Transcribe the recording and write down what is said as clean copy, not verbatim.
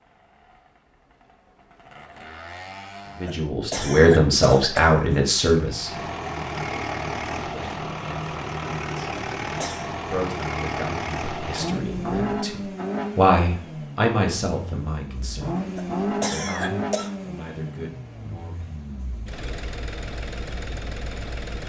Individuals to wear themselves out in its service. Growth without history gratitude. Why, I myself am my concern, for I am neither good nor